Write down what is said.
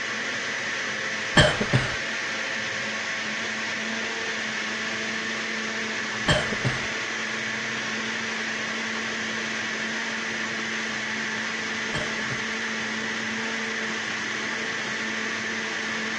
(no speech)